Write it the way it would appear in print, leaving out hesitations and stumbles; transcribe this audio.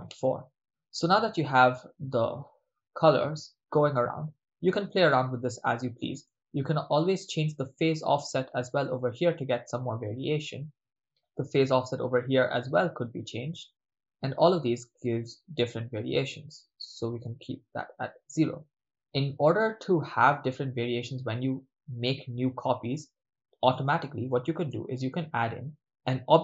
4. So now that you have the colors going around, you can play around with this as you please. You can always change the phase offset as well over here to get some more variation. The phase offset over here as well could be changed, and all of these gives different variations, so we can keep that at 0. In order to have different variations when you make new copies automatically, what you can do is you can add in an